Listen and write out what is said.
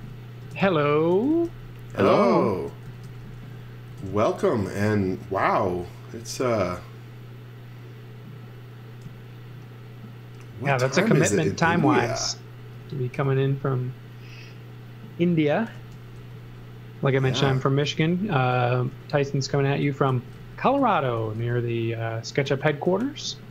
Hello. Hello. Welcome, and wow, it's yeah, that's a commitment time-wise to be coming in from India. Like I mentioned, I'm from Michigan. Tyson's coming at you from Colorado, near the SketchUp headquarters.